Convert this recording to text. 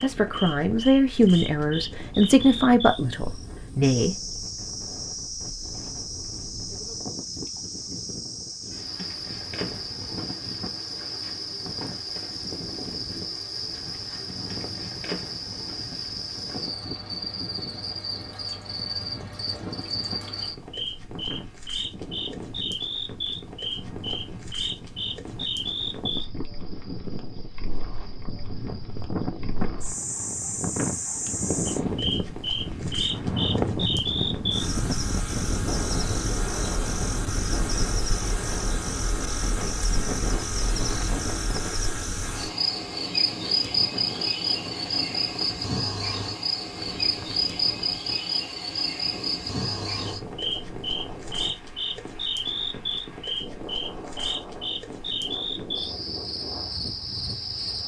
As for crimes, they are human errors, and signify but little. Nay,